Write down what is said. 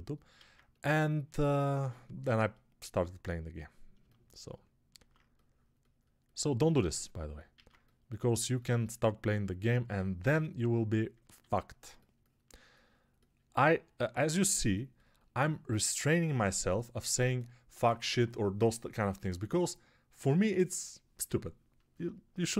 YouTube, and then I started playing the game. So don't do this, by the way, because you can start playing the game and then you will be fucked. As you see, I'm restraining myself of saying fuck, shit, or those kind of things, because for me it's stupid. You should